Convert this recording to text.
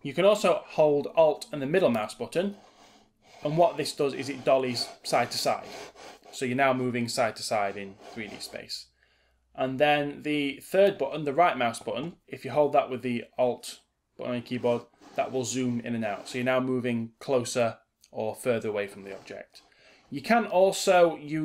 You can also hold Alt and the middle mouse button, and what this does is it dollies side to side. So you're now moving side to side in 3D space. And then the third button, the right mouse button, if you hold that with the Alt button on your keyboard, that will zoom in and out. So you're now moving closer or further away from the object. You can also use